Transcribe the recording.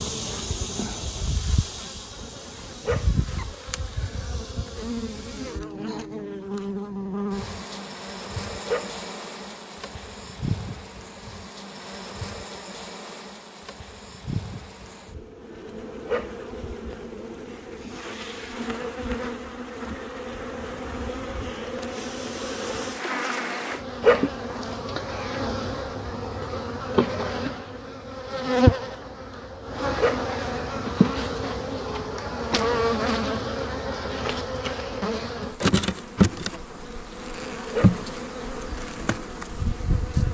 (no speech)